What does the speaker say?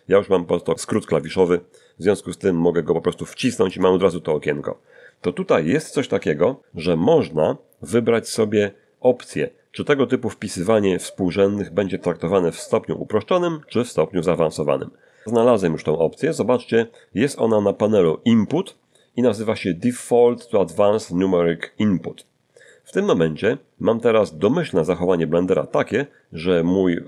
Ja już mam po prostu skrót klawiszowy, w związku z tym mogę go po prostu wcisnąć i mam od razu to okienko. To tutaj jest coś takiego, że można wybrać sobie opcję, czy tego typu wpisywanie współrzędnych będzie traktowane w stopniu uproszczonym, czy w stopniu zaawansowanym. Znalazłem już tą opcję, zobaczcie, jest ona na panelu Input i nazywa się Default to Advanced Numeric Input. W tym momencie mam teraz domyślne zachowanie Blendera takie, że mój